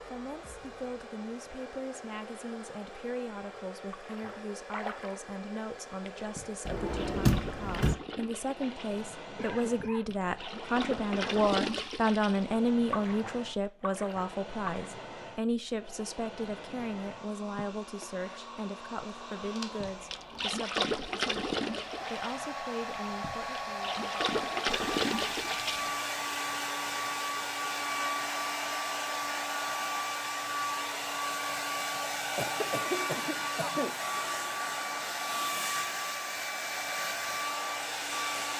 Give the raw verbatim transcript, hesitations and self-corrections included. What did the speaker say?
For months he filled the newspapers, magazines, and periodicals with interviews, articles, and notes on the justice of the Teutonic cause. In the second place, it was agreed that contraband of war found on an enemy or neutral ship was a lawful prize. Any ship suspected of carrying it was liable to search, and if caught with forbidden goods, was subject to prosecution. They also played an important role in